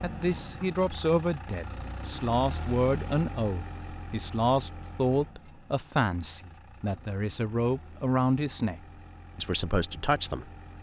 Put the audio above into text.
At this he drops over dead, his last word an oath, his last thought a fancy that there is a rope around his neck. We're supposed to touch them.